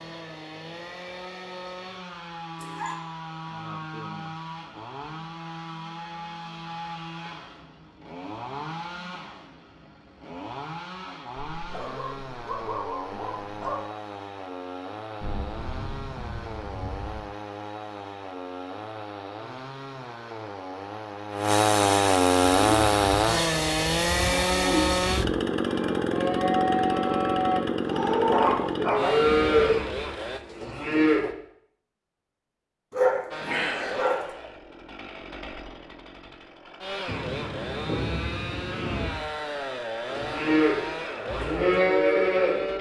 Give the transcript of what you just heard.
(no speech)